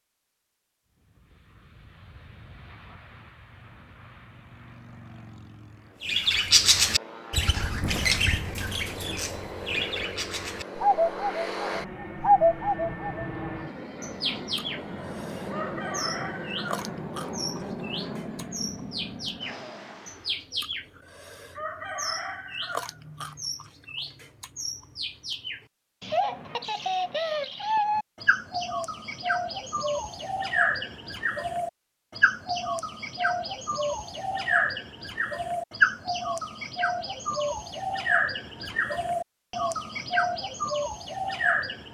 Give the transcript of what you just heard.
(no speech)